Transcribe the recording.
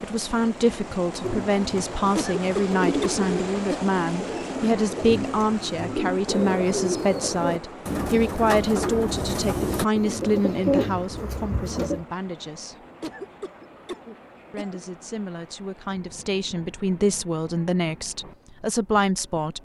It was found difficult to prevent his passing every night beside the wounded man. He had his big armchair carried to Marius's bedside. He required his daughter to take the finest linen in the house for compresses and bandages. Renders it similar to a kind of station between this world and the next, a sublime spot